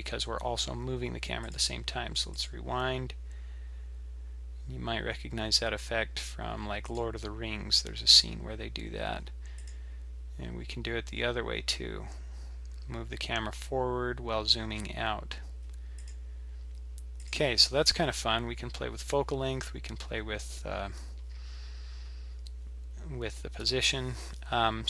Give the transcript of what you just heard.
because we're also moving the camera at the same time. So let's rewind. You might recognize that effect from like Lord of the Rings. There's a scene where they do that. And we can do it the other way too. Move the camera forward while zooming out. Okay, so that's kind of fun. We can play with focal length. We can play with the position.